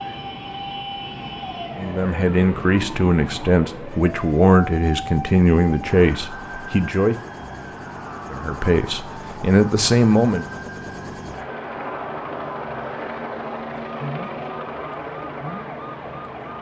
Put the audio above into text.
them had increased to an extent which warranted his continuing the chase. He joyed in her pace, and at the same moment,